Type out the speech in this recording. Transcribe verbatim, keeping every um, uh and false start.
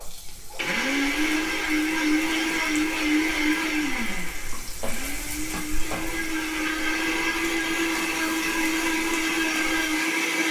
(no speech)